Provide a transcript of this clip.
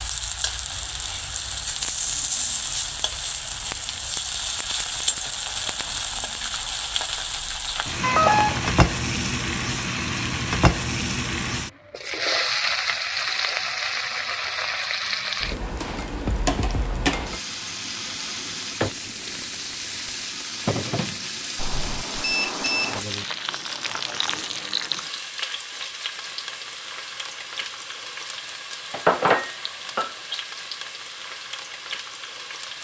(no speech)